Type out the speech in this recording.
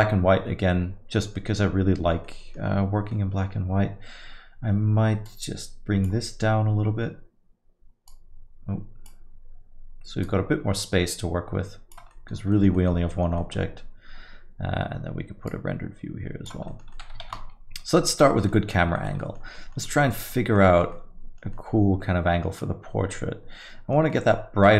black and white again, just because I really like working in black and white. I might just bring this down a little bit. Oh. So we've got a bit more space to work with, because really we only have one object. And then we can put a rendered view here as well. So let's start with a good camera angle. Let's try and figure out a cool kind of angle for the portrait. I want to get that bright